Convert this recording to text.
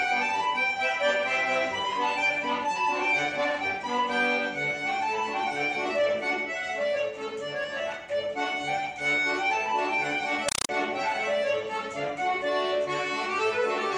(no speech)